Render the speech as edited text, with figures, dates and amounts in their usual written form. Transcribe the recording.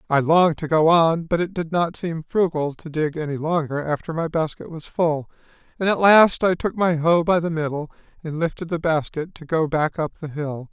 I longed to go on, but it did not seem frugal to dig any longer after my basket was full, and at last I took my hoe by the middle and lifted the basket to go back up the hill.